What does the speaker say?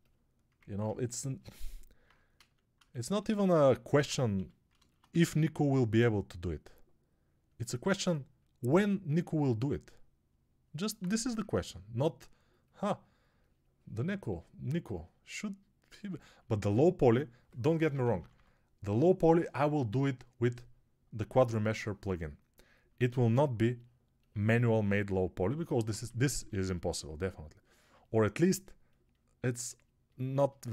You know, it's not even a question if Nico will be able to do it. It's a question when Nico will do it. Just this is the question, not the Nico should he be? But the low poly, don't get me wrong, the low poly I will do it with the Quad Remesher plugin. It will not be manual made low poly because this is impossible, definitely, or at least it's not